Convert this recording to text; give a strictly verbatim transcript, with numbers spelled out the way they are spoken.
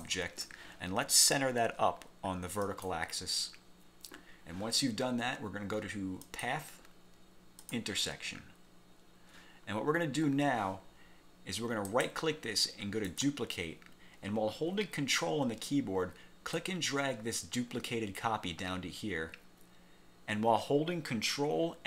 object, and let's center that up on the vertical axis. And once you've done that, we're going to go to Path, Intersection. And what we're going to do now is we're going to right click this and go to Duplicate, and while holding Control on the keyboard, click and drag this duplicated copy down to here, and while holding Control